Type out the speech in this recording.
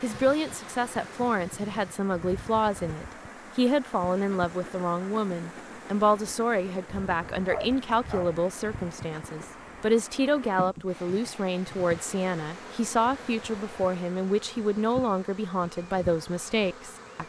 His brilliant success at Florence had had some ugly flaws in it. He had fallen in love with the wrong woman, and Baldassare had come back under incalculable circumstances. But as Tito galloped with a loose rein towards Siena, he saw a future before him in which he would no longer be haunted by those mistakes.